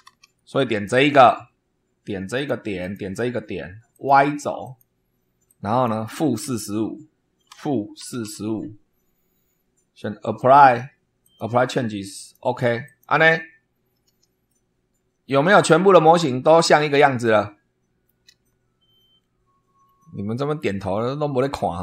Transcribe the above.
所以点这一个，点这一个点，点这一个点 ，Y 轴，然后呢负45，负45，选 apply changes， OK， 安呢？有没有全部的模型都像一个样子了？你们这么点头都没在看。